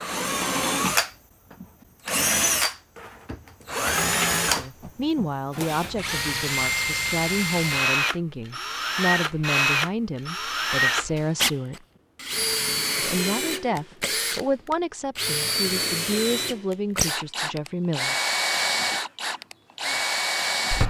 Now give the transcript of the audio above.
Meanwhile, the object of these remarks was striding homeward and thinking, not of the men behind him, but of Sarah Stuart. And rather deaf, but with one exception, he was the dearest of living creatures to Geoffrey Miller.